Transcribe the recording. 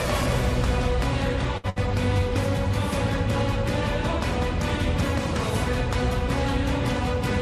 (no speech)